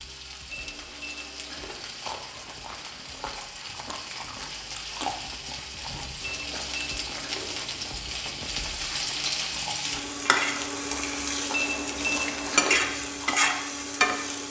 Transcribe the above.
(no speech)